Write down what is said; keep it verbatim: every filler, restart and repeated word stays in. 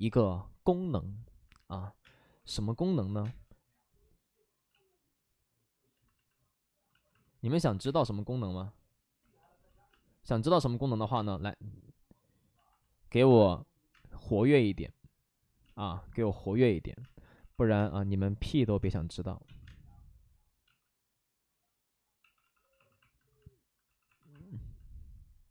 一个功能啊，什么功能呢？你们想知道什么功能吗？想知道什么功能的话呢，来，给我活跃一点啊，给我活跃一点，不然啊，你们屁都别想知道。